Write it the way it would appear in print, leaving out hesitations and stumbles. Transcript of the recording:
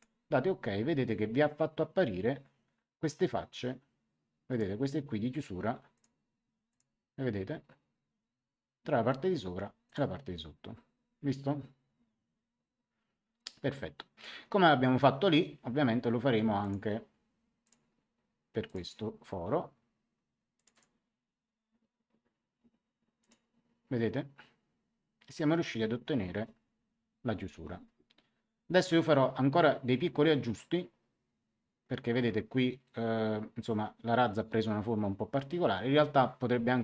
date ok, vedete che vi ha fatto apparire queste facce, vedete queste qui di chiusura, le vedete? Tra la parte di sopra e la parte di sotto, visto? Perfetto. Come l'abbiamo fatto lì, ovviamente lo faremo anche per questo foro. Vedete? Siamo riusciti ad ottenere la chiusura. Adesso io farò ancora dei piccoli aggiusti, perché vedete qui insomma la razza ha preso una forma un po' particolare. In realtà potrebbe